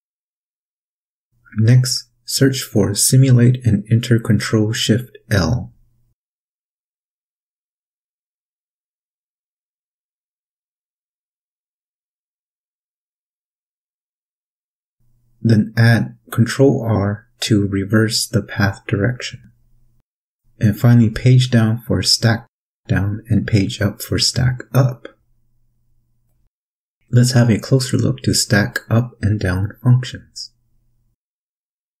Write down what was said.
Next, search for Simulate and enter Ctrl-Shift-L. Then add Ctrl-R to reverse the path direction. And finally, page down for stack down and page up for stack up. Let's have a closer look to stack up and down functions.